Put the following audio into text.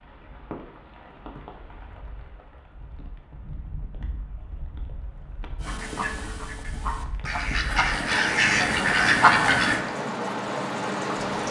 (no speech)